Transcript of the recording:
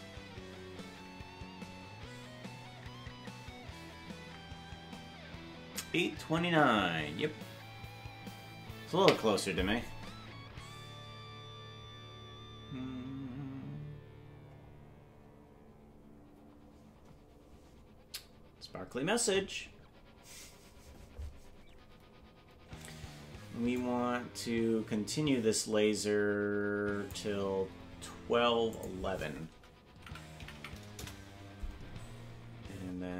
$8.29. Yep. It's a little closer to me. Sparkly message. We want to continue this laser till 12:11. And then